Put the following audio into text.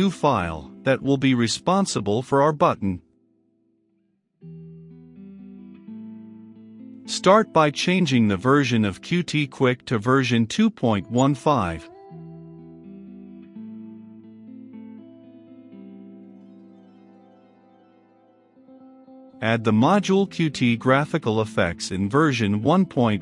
new file that will be responsible for our button. Start by changing the version of Qt Quick to version 2.15. Add the module Qt Graphical Effects in version 1.15.